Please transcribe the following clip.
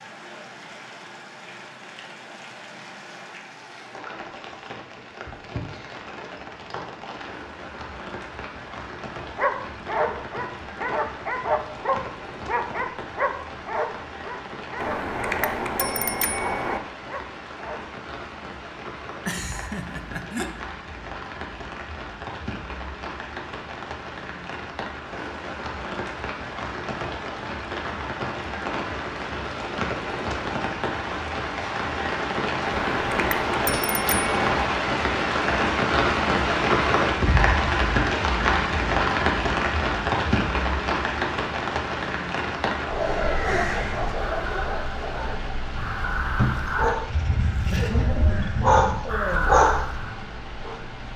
(no speech)